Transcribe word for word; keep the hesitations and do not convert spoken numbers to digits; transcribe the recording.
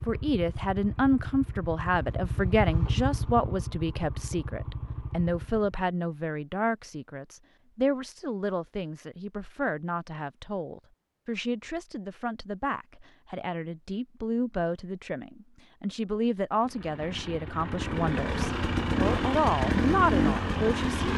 For Edith had an uncomfortable habit of forgetting just what was to be kept secret, and though Philip had no very dark secrets, there were still little things that he preferred not to have told. For she had twisted the front to the back, had added a deep blue bow to the trimming, and she believed that altogether she had accomplished wonders. Well, at all, not at all, though she seemed